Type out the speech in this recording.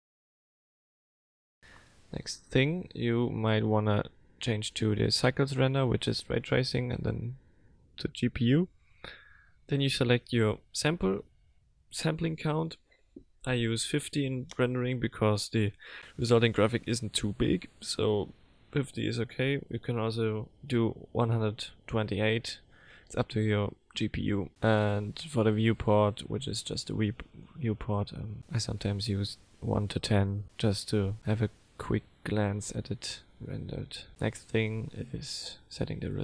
Next thing, you might want to change to the cycles render, which is ray tracing, and then to GPU. Then you select your sampling count. I use 50 in rendering because the resulting graphic isn't too big, so 50 is okay. You can also do 128. It's up to your GPU. And for the viewport, which is just a viewport, I sometimes use 1 to 10 just to have a quick glance at it rendered. Next thing is setting the